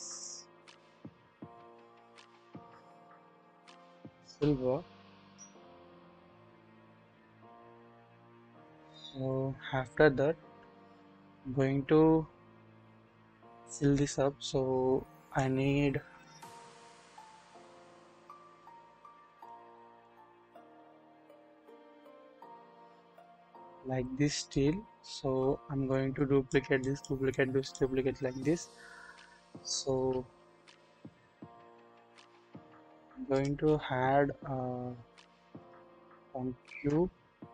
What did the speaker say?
silver. So after that I'm going to fill this up. So I need like this steel. So I'm going to duplicate this, duplicate this, duplicate like this. So I'm going to add one cube